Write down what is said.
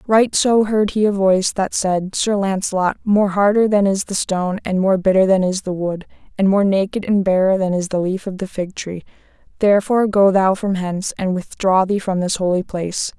Right so heard he a voice that said, Sir Launcelot, more harder than is the stone, and more bitter than is the wood, and more naked and barer than is the leaf of the fig tree. Therefore go thou from hence, and withdraw thee from this holy place.